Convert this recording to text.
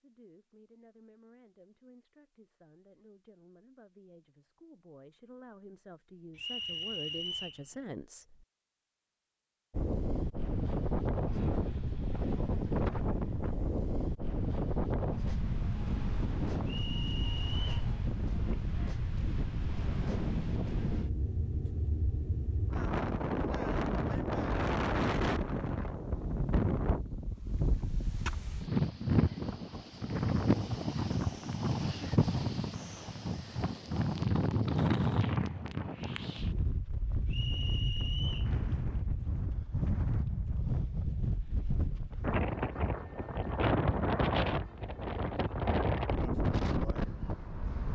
The Duke made another memorandum to instruct his son that no gentleman above the age of a schoolboy should allow himself to use such a word in such a sense.